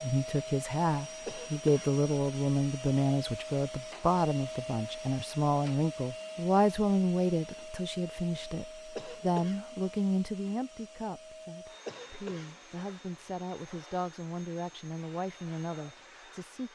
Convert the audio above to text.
and he took his half. He gave the little old woman the bananas which grow at the bottom of the bunch and are small and wrinkled. The wise woman waited till she had finished it. Then, looking into the empty cup, said, "Here, the husband set out with his dogs in one direction and the wife in another, to seek